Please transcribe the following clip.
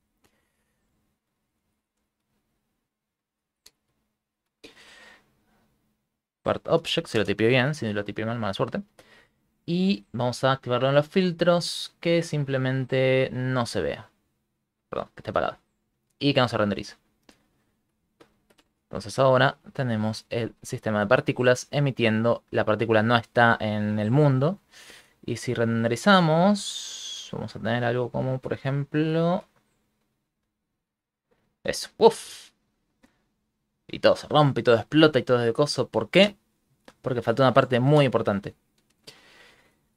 Part Object, si lo tipié bien, si lo tipié mal, mala suerte. Y vamos a activarlo en los filtros, que simplemente no se vea. Perdón, que esté apagado. Y que no se renderice. Entonces ahora tenemos el sistema de partículas emitiendo. La partícula no está en el mundo. Y si renderizamos, vamos a tener algo como, por ejemplo... eso. ¡Uf! Y todo se rompe, y todo explota, y todo es de coso. ¿Por qué? Porque falta una parte muy importante.